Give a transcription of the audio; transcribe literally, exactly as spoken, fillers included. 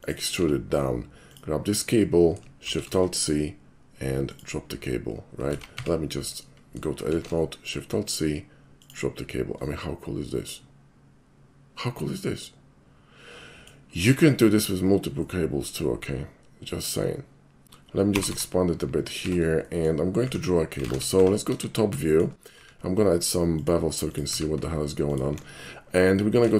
extrude it down. Grab this cable, Shift Alt C, and drop the cable, right? Let me just go to edit mode, Shift Alt C, drop the cable. I mean, how cool is this? How cool is this? You can do this with multiple cables too, okay? Just saying. Let me just expand it a bit here, and I'm going to draw a cable. So let's go to top view. I'm gonna add some bevel so you can see what the hell is going on. And we're gonna go